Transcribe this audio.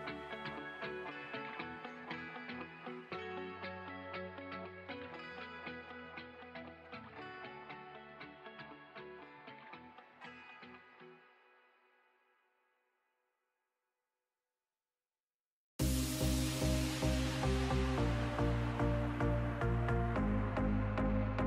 (no speech)